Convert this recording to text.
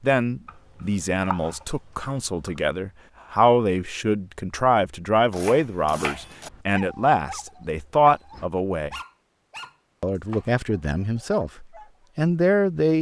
Then these animals took counsel together how they should contrive to drive away the robbers, and at last they thought of a way. The Lord would look after them himself. And there they